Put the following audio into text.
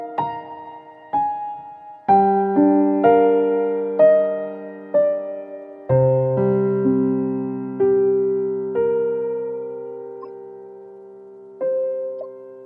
(no speech)